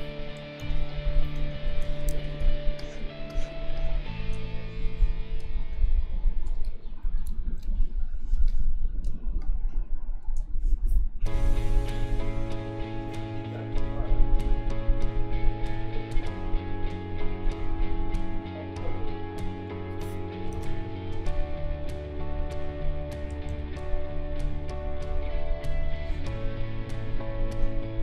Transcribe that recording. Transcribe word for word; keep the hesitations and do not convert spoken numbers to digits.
(no speech)